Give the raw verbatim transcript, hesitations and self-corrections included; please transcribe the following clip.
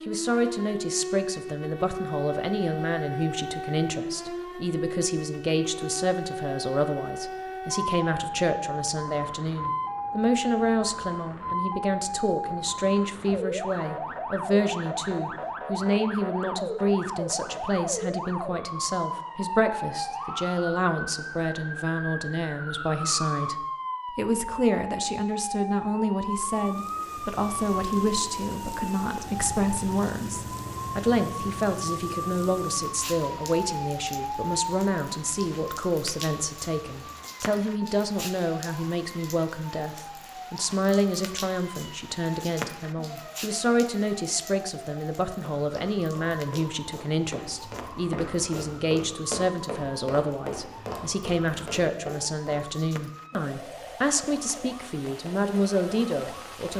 He was sorry to notice sprigs of them in the buttonhole of any young man in whom she took an interest, either because he was engaged to a servant of hers or otherwise, as he came out of church on a Sunday afternoon. The motion aroused Clement, and he began to talk in a strange, feverish way, of Virginie too, whose name he would not have breathed in such a place had he been quite himself. His breakfast, the jail allowance of bread and vin ordinaire, was by his side. It was clear that she understood not only what he said, but also what he wished to, but could not, express in words. At length he felt as if he could no longer sit still, awaiting the issue, but must run out and see what course events had taken. Tell him he does not know how he makes me welcome death. And smiling as if triumphant, she turned again to Clement. She was sorry to notice sprigs of them in the buttonhole of any young man in whom she took an interest, either because he was engaged to a servant of hers or otherwise, as he came out of church on a Sunday afternoon. I ask me to speak for you to Mademoiselle Didot, or to